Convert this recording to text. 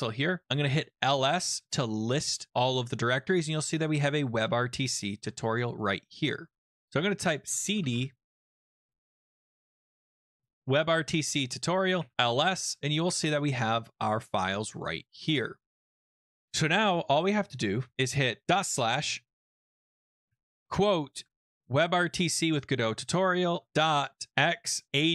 still here. I'm going to hit LS to list all of the directories, and you'll see that we have a WebRTC tutorial right here. So I'm going to type CD WebRTC tutorial LS, and you will see that we have our files right here. So now all we have to do is hit // quote WebRTC with Godot tutorial .x80